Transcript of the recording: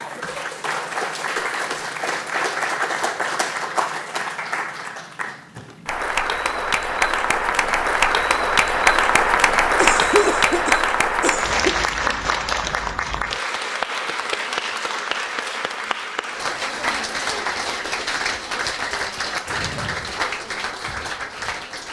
(no speech)